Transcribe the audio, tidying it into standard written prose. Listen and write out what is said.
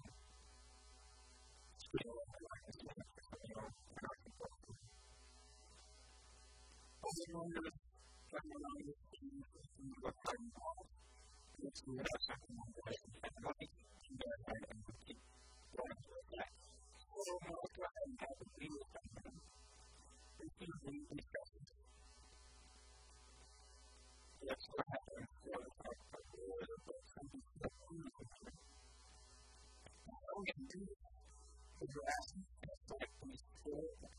You're asking us to like these four